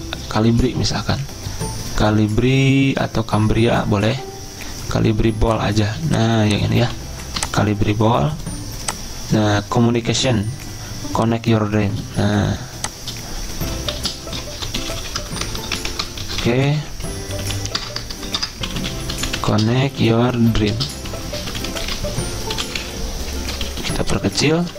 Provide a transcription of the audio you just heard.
Calibri misalkan, Calibri atau Cambria boleh, Calibri Ball aja. Nah yang ini ya, Calibri Ball. Nah communication, connect your dream. Nah oke, connect your dream. Kita perkecil.